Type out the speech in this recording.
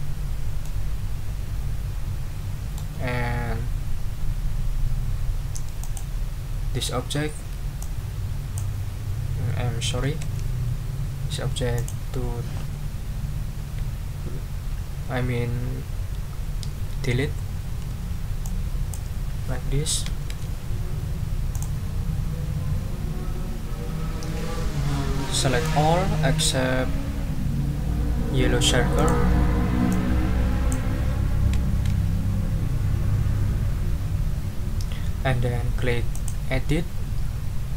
and this object this object to delete like this. Select all except yellow circle. And then click edit